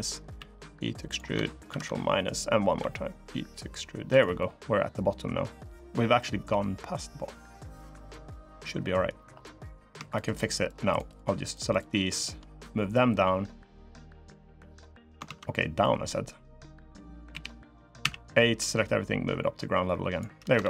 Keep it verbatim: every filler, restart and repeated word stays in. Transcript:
E to extrude, control minus, and one more time. E to extrude. There we go. We're at the bottom now. We've actually gone past the bottom. Should be all right. I can fix it now. I'll just select these, move them down. Okay, down I said. A to select everything, move it up to ground level again. There we go.